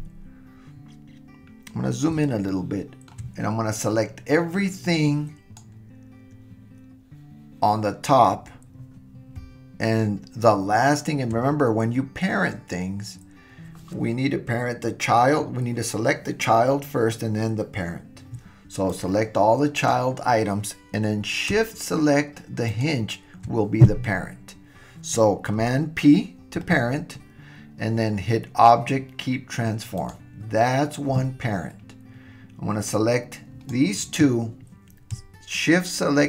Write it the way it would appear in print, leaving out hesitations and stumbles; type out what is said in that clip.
I'm going to zoom in a little bit, and I'm going to select everything on the top and the last thing. And remember, when you parent things, we need to parent the child. We need to select the child first and then the parent. So select all the child items and then shift select the hinge will be the parent. So Command P to parent and then hit Object Keep Transform. That's one parent. I'm going to select these two, shift select